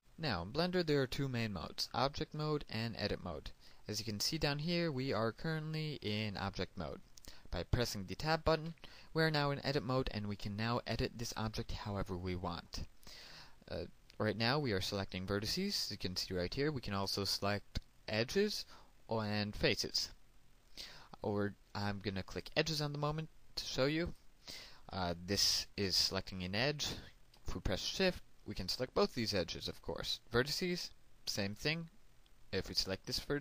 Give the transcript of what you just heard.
Now, in Blender there are two main modes, Object Mode and Edit Mode. As you can see down here, we are currently in Object Mode. By pressing the Tab button, we are now in Edit Mode, and we can now edit this object however we want. Right now we are selecting vertices, as you can see right here. We can also select edges and faces. I'm going to click Edges on the moment to show you. This is selecting an edge. If we press Shift, we can select both these edges, of course. Vertices, same thing. If we select this